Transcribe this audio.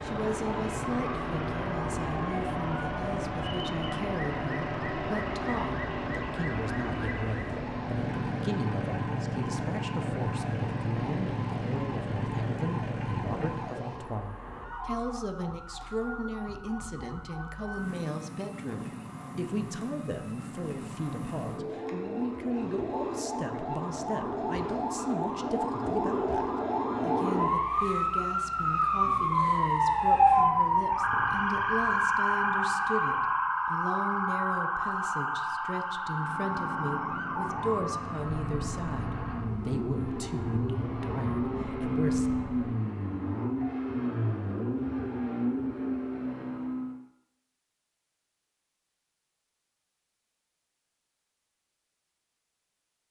She was of a slight figure as I knew from the ease with which I carried her, but tall. The king was not yet ready, but at the beginning of August he dispatched a force under the command of the Earl of Northampton and Robert of Artois. Tells of an extraordinary incident in Cullen Mayle's bedroom. If we tie them 4 feet apart, we can go up step by step. I don't see much difficulty about that. Again, the queer gasping, coughing noise broke from her lips, and at last I understood it. A long, narrow passage stretched in front of me, with doors upon either side. They were too tired, and worse.